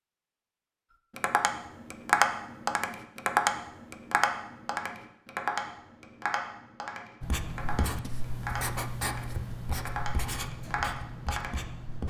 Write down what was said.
(no speech)